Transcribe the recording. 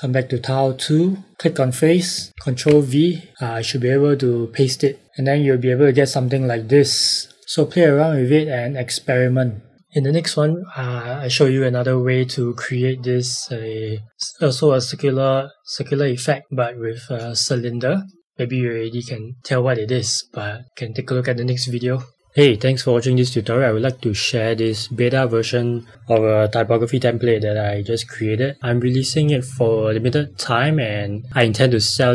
come back to tile 2, click on face, Ctrl V, I should be able to paste it, and then you'll be able to get something like this. So play around with it and experiment. In the next one, I show you another way to create this, also a circular effect, but with a cylinder. Maybe you already can tell what it is, but you can take a look at the next video. Hey, thanks for watching this tutorial. I would like to share this beta version of a typography template that I just created. I'm releasing it for a limited time and I intend to sell